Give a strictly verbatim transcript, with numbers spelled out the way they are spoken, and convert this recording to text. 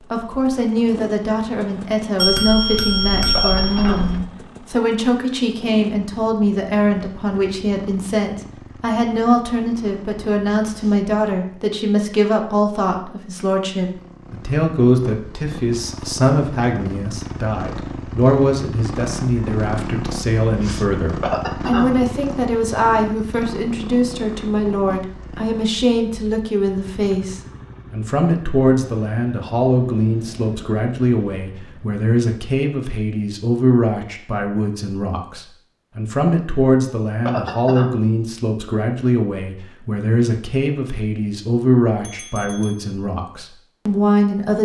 Of course I knew that the daughter of an Eta was no fitting match for a moon. So when Chokichi came and told me the errand upon which he had been sent, I had no alternative but to announce to my daughter that she must give up all thought of his lordship. The tale goes that Typheus, son of Hagnias, died, nor was it his destiny thereafter to sail any further. And when I think that it was I who first introduced her to my lord, I am ashamed to look you in the face. And from it towards the land a hollow glen slopes gradually away, where there is a cave of Hades overarched by woods and rocks. And from it towards the land a hollow glen slopes gradually away, where there is a cave of Hades overarched by woods and rocks. Wine and other